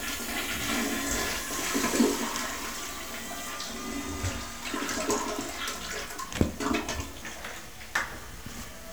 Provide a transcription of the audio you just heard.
(no speech)